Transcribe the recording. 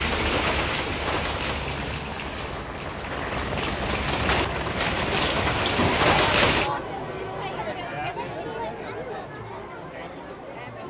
(no speech)